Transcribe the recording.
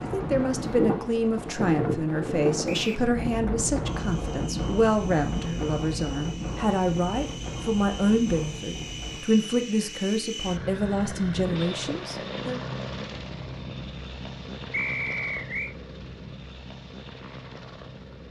I think there must have been a gleam of triumph in her face as she put her hand with such confidence well round her lover's arm. Had I right, for my own benefit, to inflict this curse upon everlasting generations?